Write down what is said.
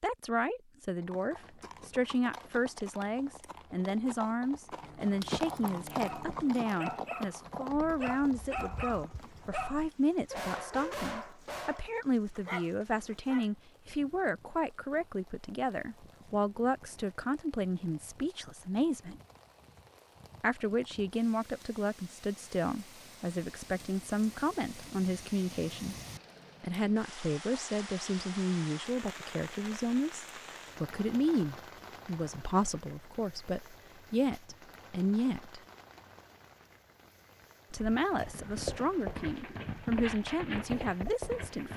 "That's right," said the dwarf, stretching out first his legs, and then his arms, and then shaking his head up and down and as far around as it would go, for 5 minutes without stopping, apparently with the view of ascertaining if he were quite correctly put together, while Gluck stood contemplating him in speechless amazement. After which he again walked up to Gluck and stood still, as if expecting some comment on his communication. And had not Faber said there seemed something unusual about the character of his illness? What could it mean? It was impossible, of course, but yet, and yet. To the malice of a stronger king, from whose enchantments you have this instant